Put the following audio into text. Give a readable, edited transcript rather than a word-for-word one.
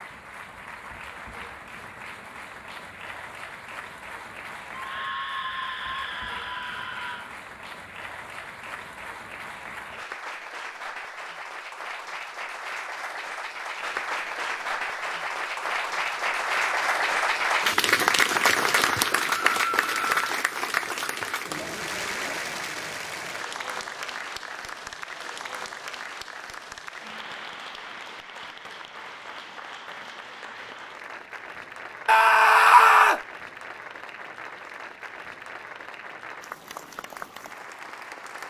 (no speech)